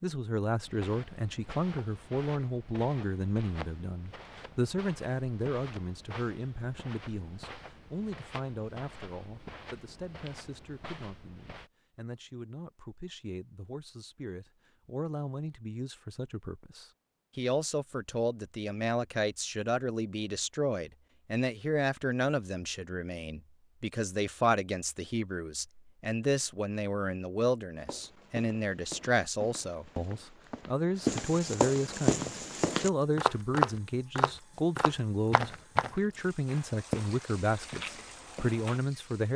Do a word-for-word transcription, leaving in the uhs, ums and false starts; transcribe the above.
This was her last resort, and she clung to her forlorn hope longer than many would have done, the servants adding their arguments to her impassioned appeals, only to find out after all that the steadfast sister could not be moved, and that she would not propitiate the horse's spirit or allow money to be used for such a purpose. He also foretold that the Amalekites should utterly be destroyed, and that hereafter none of them should remain, because they fought against the Hebrews, and this when they were in the wilderness, and in their distress also. Others to toys of various kinds, still others to birds in cages, goldfish in globes, queer chirping insects in wicker baskets, pretty ornaments for the hair.